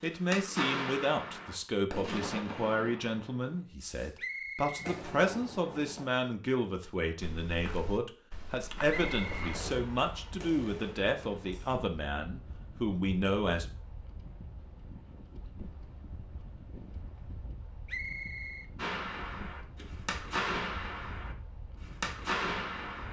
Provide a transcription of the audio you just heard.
"It may seem without the scope of this inquiry, gentlemen," he said, "but the presence of this man Gilverthwaite in the neighbourhood has evidently so much to do with the death of the other man, whom we know as—"